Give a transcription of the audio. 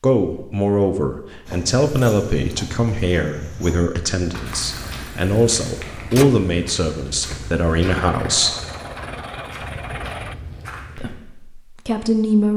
Go, moreover, and tell Penelope to come here with her attendants, and also all the maidservants that are in the house. Captain Nemo